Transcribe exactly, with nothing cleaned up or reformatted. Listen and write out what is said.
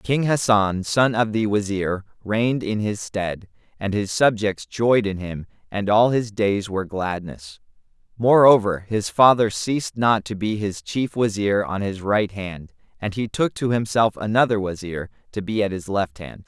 King Hassan, son of the Wazir, reigned in his stead, and his subjects joyed in him, and all his days were gladness. Moreover, his father ceased not to be his chief Wazir on his right hand, and he took to himself another Wazir to be at his left hand.